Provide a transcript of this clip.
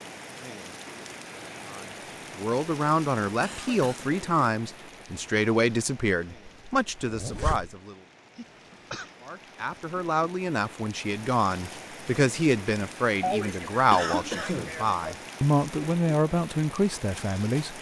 Whirled around on her left heel 3 times and straightaway disappeared, much to the surprise of Little. Barked after her loudly enough when she had gone, because he had been afraid even to growl while she stood by. Remarked that when they are about to increase their families,